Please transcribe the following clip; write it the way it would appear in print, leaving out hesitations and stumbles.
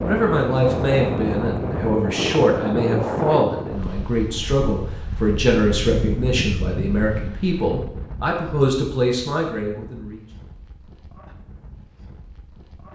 Whatever my life may have been, and however short I may have fallen in my great struggle for generous recognition by the American people, I propose to place my grave within reach.